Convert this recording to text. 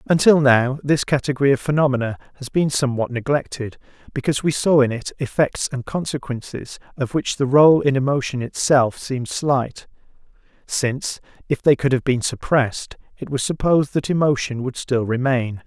Until now, this category of phenomena has been somewhat neglected, because we saw in it effects and consequences of which the role in emotion itself seemed slight, since, if they could have been suppressed, it was supposed that emotion would still remain.